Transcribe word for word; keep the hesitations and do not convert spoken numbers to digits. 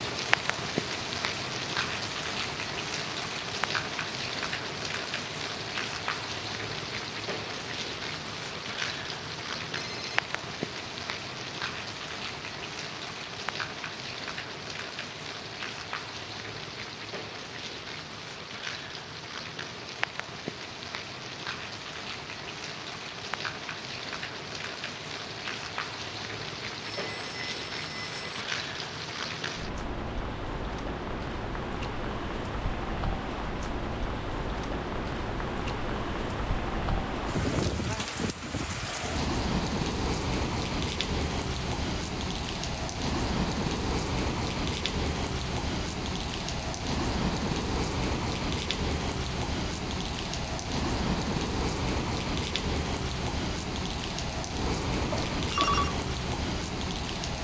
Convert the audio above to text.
(no speech)